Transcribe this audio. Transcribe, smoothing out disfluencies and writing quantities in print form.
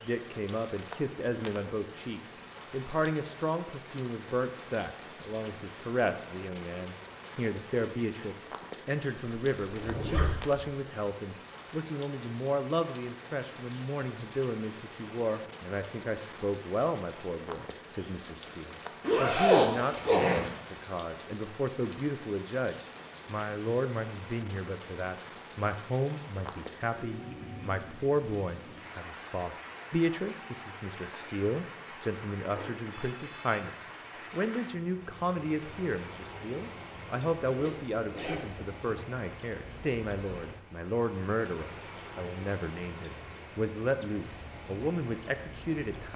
Dick came up and kissed Esmond on both cheeks, imparting a strong perfume of burnt sack, along with his caress of the young man. Here the fair Beatrix entered from the river, with her cheeks flushing with health, and looking only the more lovely and fresh from the mourning habiliments which she wore. "And I think I spoke well, my poor boy," says Mr. Steele. "For who would not speak well in such a cause, and before so beautiful a judge? My lord might have been here but for that. My home might be happy. My poor boy had a father." "Beatrix, this is Mr. Steele, gentleman usher to the Prince's Highness. When does your new comedy appear, Mr. Steele? I hope thou wilt be out of prison for the first night ere day, my lord murderer, I will never name him, was let loose. A woman was executed at